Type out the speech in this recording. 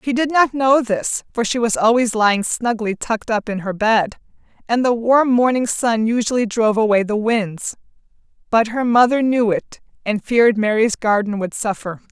He did not know this, for she was always lying snugly tucked up in her bed, and the warm morning sun usually drove away the winds. But her mother knew it, and feared Mary's garden would suffer.